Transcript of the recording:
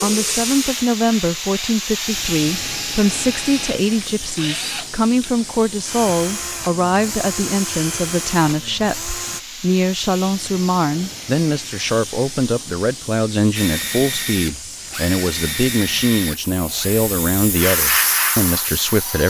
On the 7th of November 1453, from 60 to 80 gypsies, coming from Court de Sol, arrived at the entrance of the town of Chepe, near Chalon-sur-Marne. Then Mr. Sharp opened up the Red Cloud's engine at full speed, and it was the big machine which now sailed around the other. And Mr. Swift had